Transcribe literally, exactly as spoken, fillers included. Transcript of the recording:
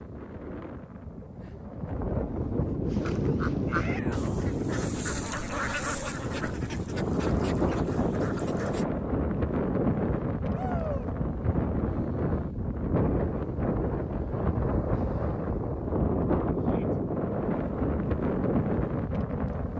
(no speech)